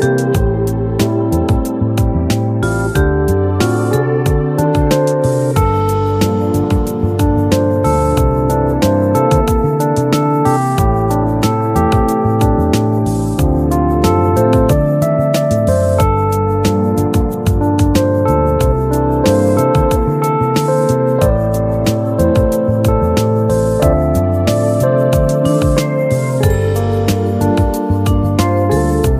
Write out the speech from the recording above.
(no speech)